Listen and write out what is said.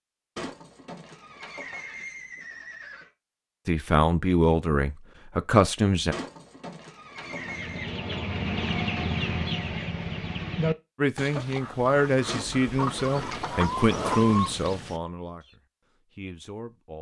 They found bewildering. A customs everything, he inquired as he seated himself, and Quint threw himself on a locker. He absorbed all